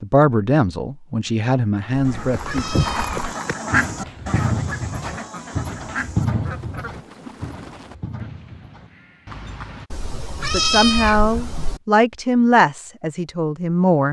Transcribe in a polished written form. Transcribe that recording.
The barber damsel, when she had him a hand's breadth deep, but somehow liked him less as he told him more.